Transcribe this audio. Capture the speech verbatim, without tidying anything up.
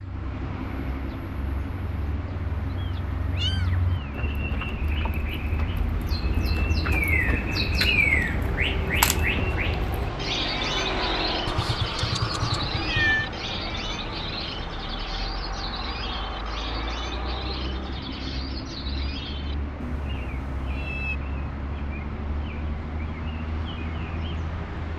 (no speech)